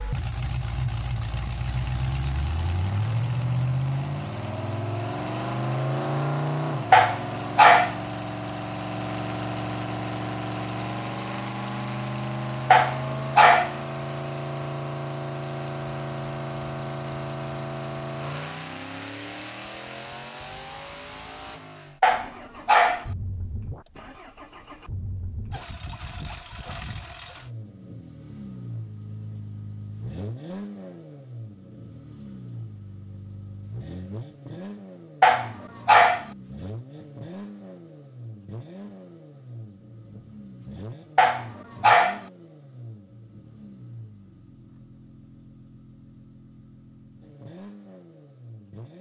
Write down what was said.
(no speech)